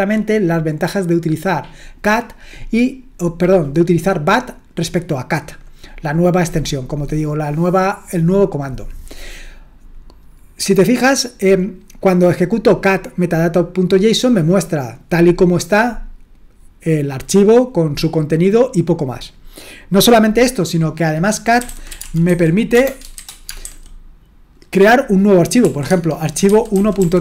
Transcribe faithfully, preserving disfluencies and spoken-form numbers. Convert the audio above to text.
las ventajas de utilizar cat y, oh, perdón, de utilizar bat respecto a cat, la nueva extensión, como te digo, la nueva, el nuevo comando. Si te fijas, eh, cuando ejecuto cat metadata.json me muestra tal y como está el archivo con su contenido y poco más. No solamente esto, sino que además cat me permite crear un nuevo archivo, por ejemplo, archivo uno punto